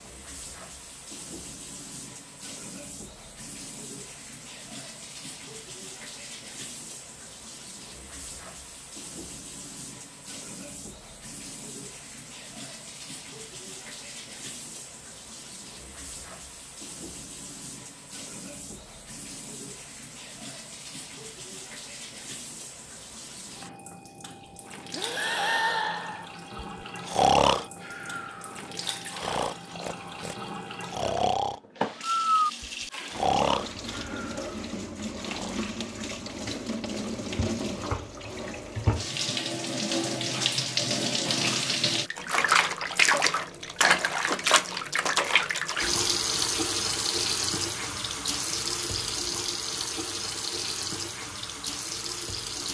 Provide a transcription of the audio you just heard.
(no speech)